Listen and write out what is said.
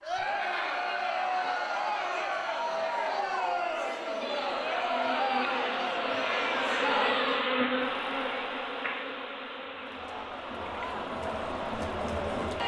(no speech)